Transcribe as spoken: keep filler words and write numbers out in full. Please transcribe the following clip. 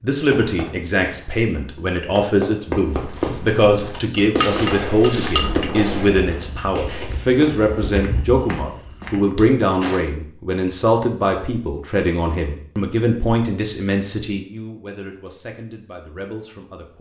This liberty exacts payment when it offers its boon, because to give or to withhold the gift is within its power. The figures represent Jokumar, who will bring down rain when insulted by people treading on him. From a given point in this immensity, you, whether it was seconded by the rebels from other